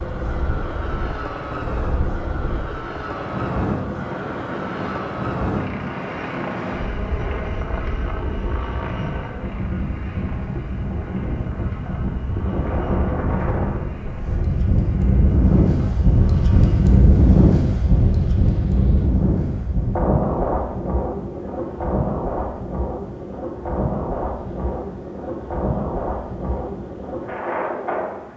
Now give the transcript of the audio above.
(no speech)